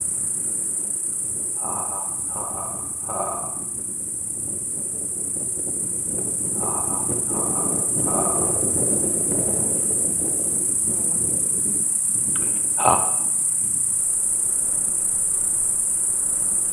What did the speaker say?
(no speech)